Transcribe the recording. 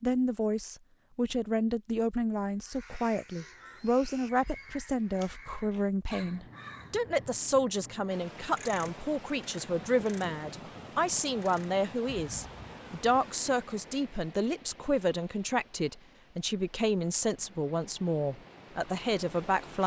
Then the voice which had rendered the opening lines so quietly rose in a rapid crescendo of quivering pain. "Don't let the soldiers come in and cut down poor creatures who are driven mad. I seen one there who is." The dark circles deepened, the lips quivered and contracted, and she became insensible once more, at the head of a backflight